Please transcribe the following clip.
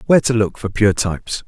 Where to look for pure types.